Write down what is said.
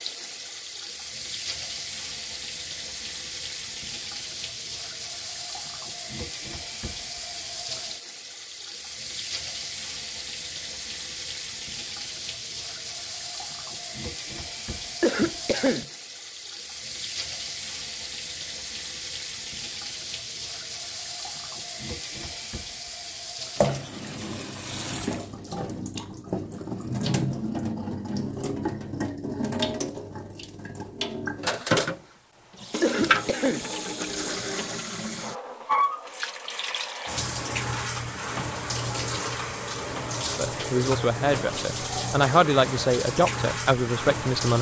Who is also a hairdresser, and I hardly like to say a doctor out of respect to Mr. Munro.